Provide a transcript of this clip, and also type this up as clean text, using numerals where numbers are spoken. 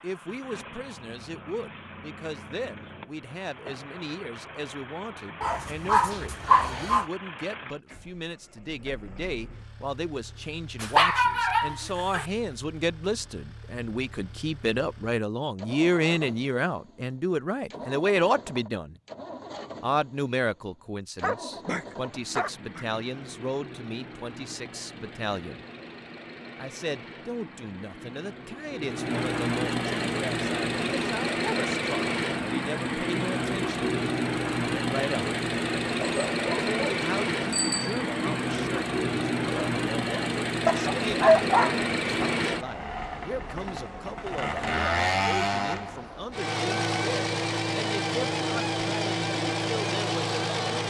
If we was prisoners, it would, because then we'd have as many years as we wanted, and no hurry. And we wouldn't get but a few minutes to dig every day while they was changing watches, and so our hands wouldn't get blistered, and we could keep it up right along, year in and year out, and do it right, and the way it ought to be done. Odd numerical coincidence. 26 battalions rode to meet 26 battalion. I said, don't do nothing to the kite. It's one of the most I've ever struck. He never paid no attention. Went right up. How to keep the German out the shirt. Here comes a couple of guys in from underneath the bed. And you get not trying to kill them with